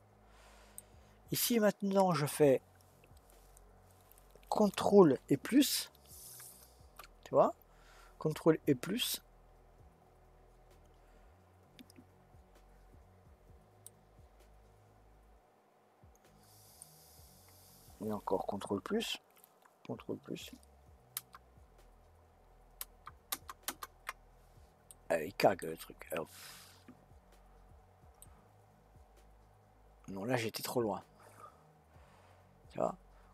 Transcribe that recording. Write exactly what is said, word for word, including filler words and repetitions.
Ici maintenant je fais contrôle et plus, tu vois, contrôle et plus. Et encore contrôle plus, contrôle plus. Ah, il cague le truc. Alors... Non, là j'étais trop loin. Tu vois,